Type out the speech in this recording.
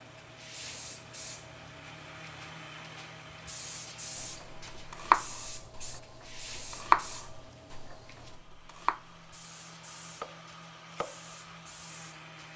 (no speech)